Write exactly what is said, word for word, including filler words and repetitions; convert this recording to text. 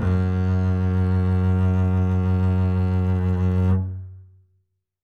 (no speech)